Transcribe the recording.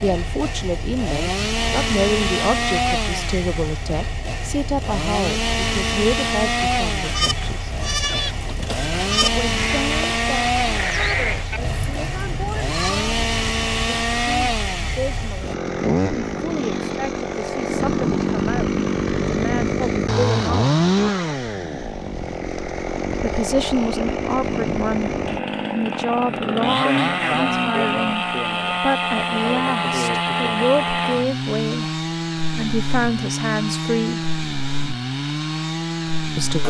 The unfortunate inmate, not knowing the object of this terrible attack, set up a howl which was heard above the thunderclashes. Fully expected to see somebody come out. The man probably going off. The position was an awkward one, and the job long and tiring. But at last the rope gave way, and he found his hands free. Mr.